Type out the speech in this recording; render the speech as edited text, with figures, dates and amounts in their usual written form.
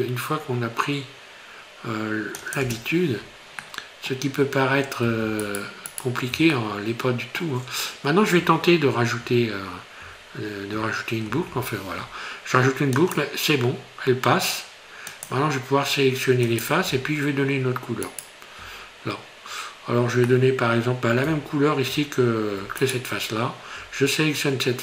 Une fois qu'on a pris l'habitude, ce qui peut paraître compliqué, l'est pas du tout. Hein. Maintenant, je vais tenter de rajouter une boucle. Enfin voilà, je rajoute une boucle, c'est bon, elle passe. Maintenant, je vais pouvoir sélectionner les faces et puis je vais donner une autre couleur. Là. Alors, je vais donner par exemple la même couleur ici que cette face-là. Je sélectionne cette